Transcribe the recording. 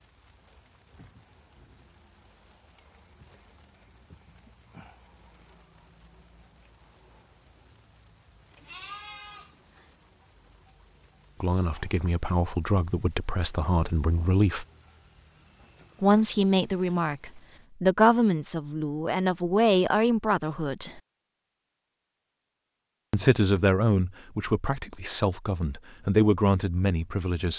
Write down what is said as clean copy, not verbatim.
long enough to give me a powerful drug that would depress the heart and bring relief. Once he made the remark, the governments of Lu and of Wei are in brotherhood. And cities of their own, which were practically self-governed, and they were granted many privileges.